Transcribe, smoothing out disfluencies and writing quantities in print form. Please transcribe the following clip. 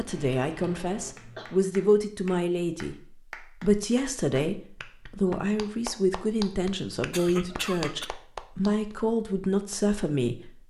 Today, I confess, was devoted to my lady. But yesterday, though I arose with good intentions of going to church, my cold would not suffer me,